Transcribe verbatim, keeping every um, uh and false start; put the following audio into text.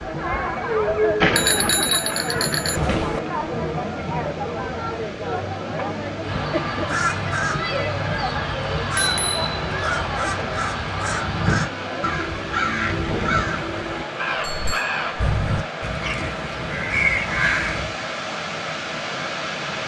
(no speech)